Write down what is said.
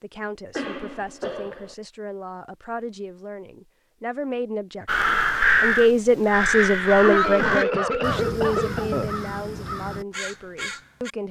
The Countess, who professed to think her sister-in-law a prodigy of learning, never made an objection, and gazed at masses of Roman brickwork as patiently as if they had been mounds of modern drapery.